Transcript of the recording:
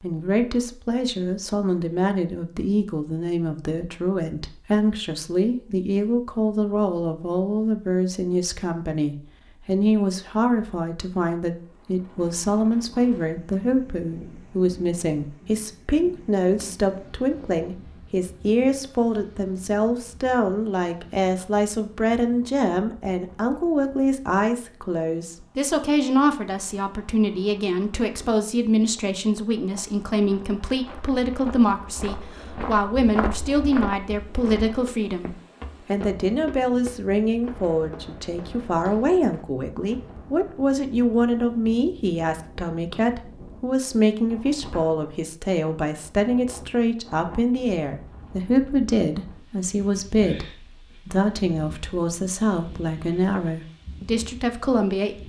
In great displeasure, Solomon demanded of the eagle the name of the truant. Anxiously, the eagle called the roll of all the birds in his company, and he was horrified to find that it was Solomon's favorite, the hoopoe, who was missing. His pink nose stopped twinkling. His ears folded themselves down like a slice of bread and jam, and Uncle Wiggily's eyes closed. This occasion offered us the opportunity again to expose the administration's weakness in claiming complete political democracy, while women were still denied their political freedom. And the dinner bell is ringing for to take you far away, Uncle Wiggily. What was it you wanted of me? He asked Tommy Cat, who was making a fishbowl of his tail by standing it straight up in the air. The hoopoe did as he was bid, darting off towards the south like an arrow. The District of Columbia